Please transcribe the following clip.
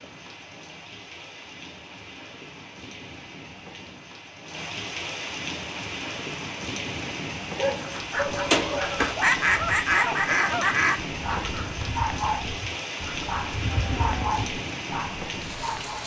(no speech)